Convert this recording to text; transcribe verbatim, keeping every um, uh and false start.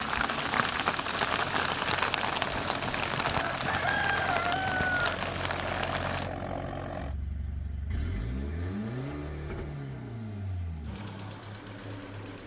(no speech)